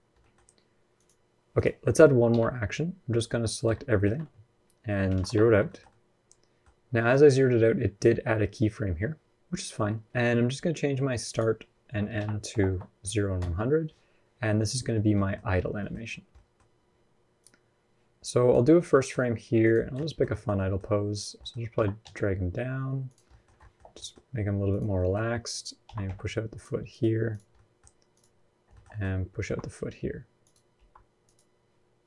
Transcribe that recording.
Okay, let's add one more action. I'm just going to select everything and zero it out. Now, as I zeroed it out, it did add a keyframe here, which is fine. And I'm just going to change my start and end to 0 and 100. And this is going to be my idle animation. So I'll do a first frame here, and I'll just pick a fun idle pose. So I'll just probably drag him down, just make him a little bit more relaxed, and push out the foot here, and push out the foot here.